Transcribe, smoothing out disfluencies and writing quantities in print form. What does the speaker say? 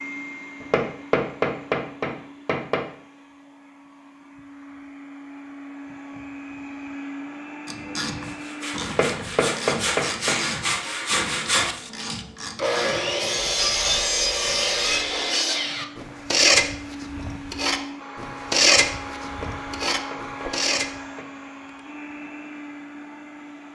(no speech)